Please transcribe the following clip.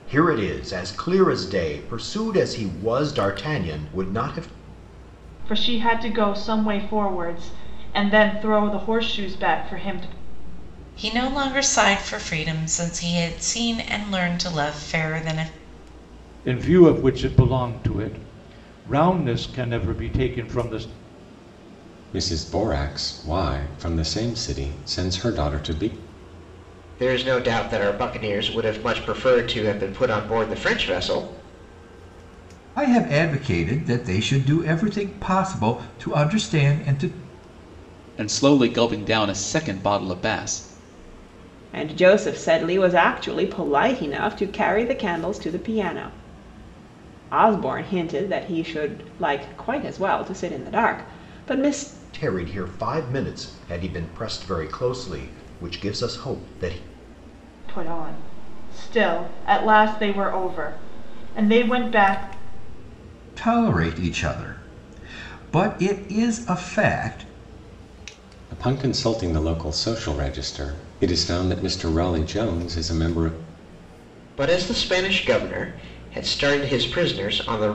Here it is, as clear as day. Pursued as he was, D'Artagnan would not have... For she had to go some way forwards, and then throw the horseshoes back for him to... He no longer sighed for freedom, since he had seen and learned to love fairer than a... In view of which it belonged to it. Roundness can never be taken from the... Mrs. Borax, why, from the same city, sends her daughter to be... There is no doubt that our buccaneers would have much preferred to have been put on board the French vessel. I have advocated that they should do everything possible to understand and to... And slowly gulping down a second bottle of Bass. And Joseph Sedley was actually polite enough to carry the candles to the piano. Osborne hinted that he should like quite as well to sit in the dark, but Miss... tarried here 5 minutes had he been pressed very closely, which gives us hope that he... put on. Still, at last they were over, and they went back... tolerate each other. But it is a fact... Upon consulting the local social register, it is found that Mr. Raleigh Jones is a member of... But as the Spanish governor had started his prisoners on the